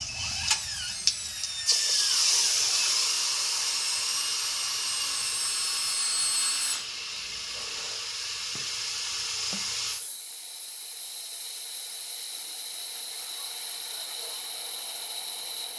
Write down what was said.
(no speech)